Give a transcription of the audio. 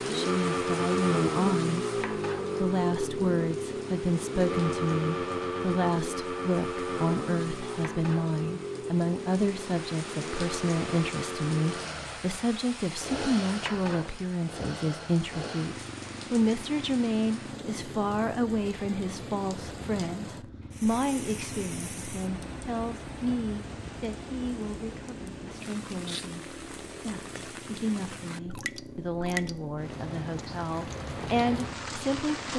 She has divided my arms. The last words have been spoken to me. The last look on earth has been mine. Among other subjects of personal interest to me, the subject of supernatural appearances is introduced. When Mr. Germain is far away from his false friend, my experience with him tells me that he will recover his tranquility. That's keeping up for me to the landlord of the hotel, and simply